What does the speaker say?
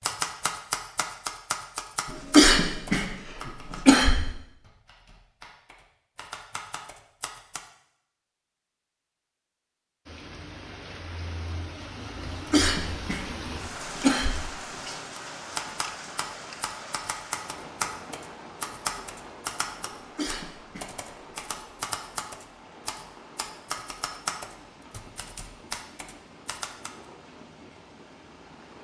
(no speech)